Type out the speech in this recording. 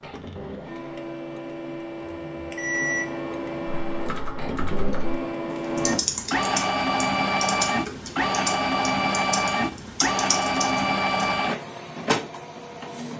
(no speech)